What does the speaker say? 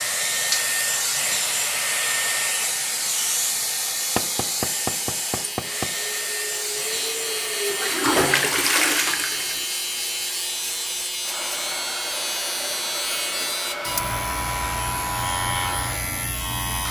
(no speech)